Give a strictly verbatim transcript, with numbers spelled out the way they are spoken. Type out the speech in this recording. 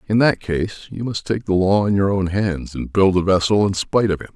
In that case, you must take the law in your own hands and build a vessel in spite of him.